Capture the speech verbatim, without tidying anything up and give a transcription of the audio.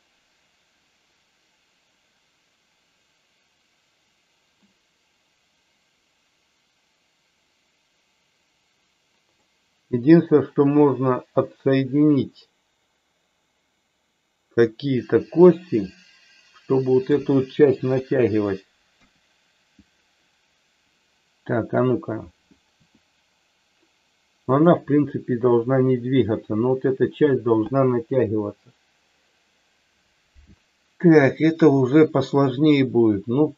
Единственное, что можно отсоединить какие-то кости, чтобы вот эту вот часть натягивать. Так, а ну-ка. Она, в принципе, должна не двигаться, но вот эта часть должна натягиваться. Так, это уже посложнее будет. Ну,